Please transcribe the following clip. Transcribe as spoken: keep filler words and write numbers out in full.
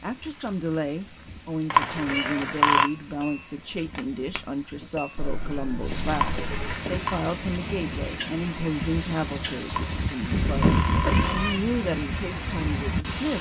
After some delay, owing to Tony's inability to balance the chafing dish on Cristoforo Colombo's lap, they filed from the gateway, an imposing cavalcade, which was in sight. Tony knew that in case Tony were dismissed,